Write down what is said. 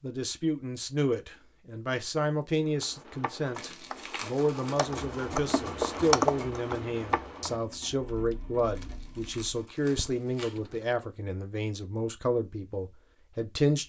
The disputants knew it, and by simultaneous consent lowered the muzzles of their pistols, still holding them in hand. South's chivalric blood, which is so curiously mingled with the African in the veins of most colored people, had tinged